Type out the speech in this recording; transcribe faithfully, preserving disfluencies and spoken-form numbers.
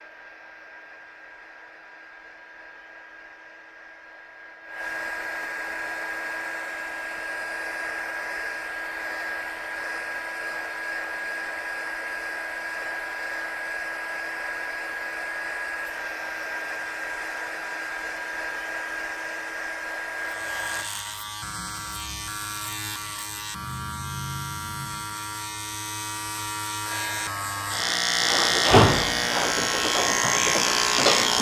(no speech)